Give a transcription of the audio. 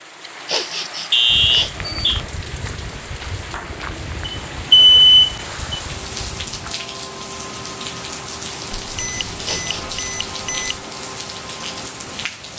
(no speech)